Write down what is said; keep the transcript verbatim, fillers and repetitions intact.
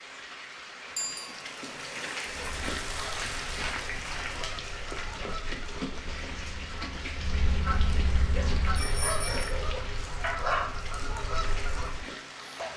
(no speech)